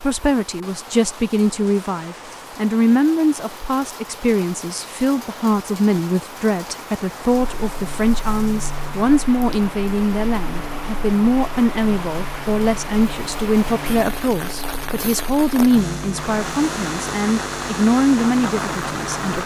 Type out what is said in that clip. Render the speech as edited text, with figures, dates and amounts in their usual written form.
Prosperity was just beginning to revive, and the remembrance of past experiences filled the hearts of many with dread at the thought of the French armies once more invading their land. Had been more unamiable or less anxious to win popular applause, but his whole demeanour inspired confidence and, ignoring the many difficulties and